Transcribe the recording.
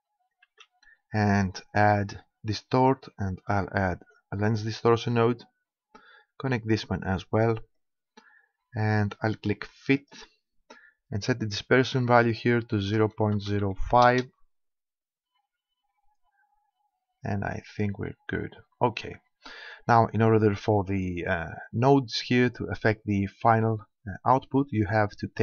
and add distort, and I'll add a lens distortion node. Connect this one as well, and I'll click fit and set the dispersion value here to 0.05, and I think we're good. Okay, now in order for the nodes here to affect the final output, you have to